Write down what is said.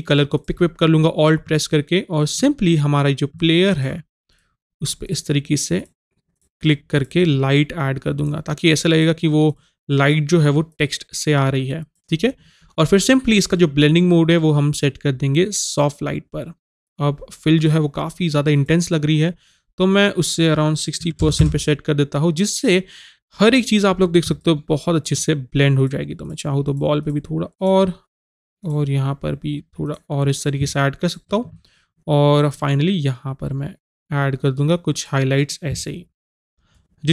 Colour को pick whip कर लूँगा ऑल्ट प्रेस करके, और सिंपली हमारा जो प्लेयर है उस पर इस तरीके से क्लिक करके लाइट ऐड कर दूंगा, ताकि ऐसा लगेगा कि वो लाइट जो है वो टेक्स्ट से आ रही है। ठीक है, और फिर सिंपली इसका जो ब्लेंडिंग मोड है वो हम सेट कर देंगे सॉफ्ट लाइट पर। अब फिल जो है वो काफ़ी ज़्यादा इंटेंस लग रही है, तो मैं उससे अराउंड 60% पे सेट कर देता हूँ, जिससे हर एक चीज़ आप लोग देख सकते हो बहुत अच्छे से ब्लेंड हो जाएगी। तो मैं चाहूँ तो बॉल पे भी थोड़ा और यहाँ पर भी थोड़ा और इस तरीके से ऐड कर सकता हूँ, और फाइनली यहाँ पर मैं ऐड कर दूंगा कुछ हाइलाइट्स ऐसे ही।